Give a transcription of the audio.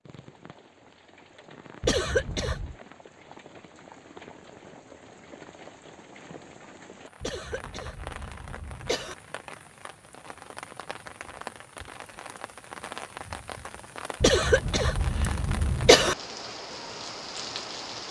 (no speech)